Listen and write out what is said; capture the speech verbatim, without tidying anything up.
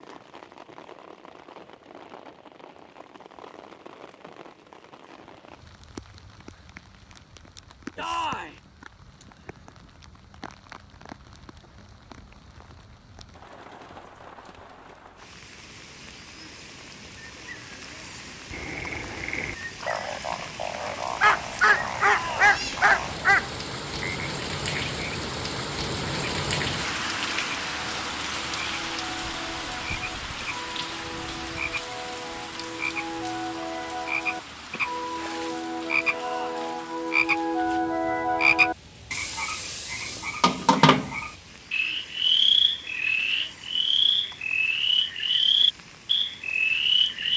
Die!